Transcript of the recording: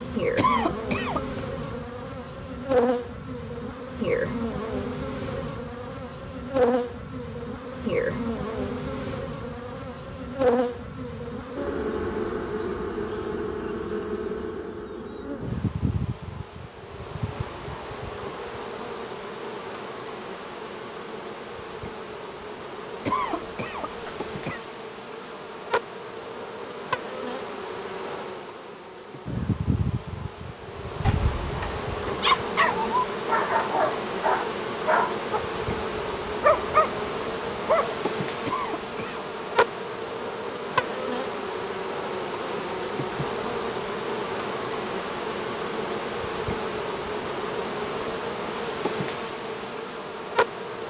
Here. Here. Here.